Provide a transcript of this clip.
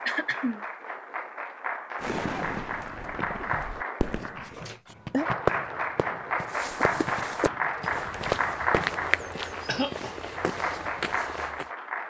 (no speech)